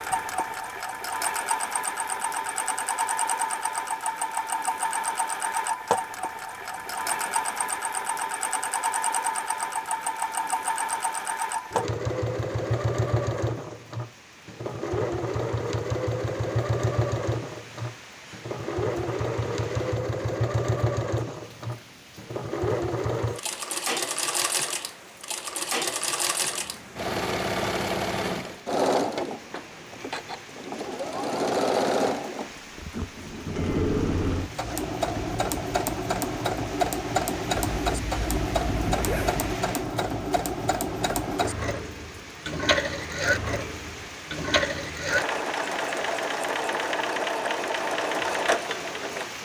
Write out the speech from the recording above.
(no speech)